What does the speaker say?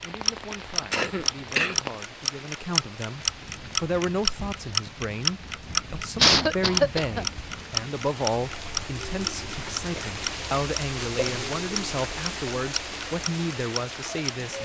And even if one tried, it would be very hard to give an account of them, for there were no thoughts in his brain, but something very vague, and, above all, intense excitement. Old Angle lay and wondered himself afterwards what need there was to say this